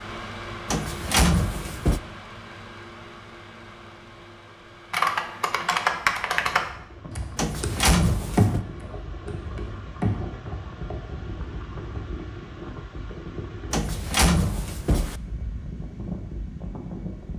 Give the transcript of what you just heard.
(no speech)